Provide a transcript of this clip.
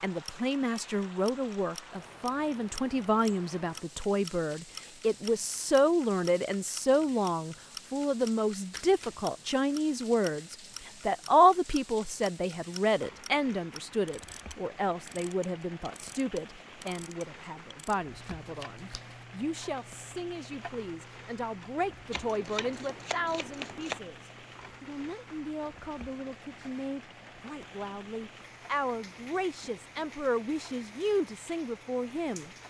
and the Playmaster wrote a work of 5 and 20 volumes about the toy bird. It was so learned and so long, full of the most difficult Chinese words, that all the people said they had read it and understood it, or else they would have been thought stupid and would have had their bodies trampled on. You shall sing as you please, and I'll break the toy bird into 1,000 pieces. The nightingale called the little kitchen maid quite loudly. Our gracious emperor wishes you to sing before him.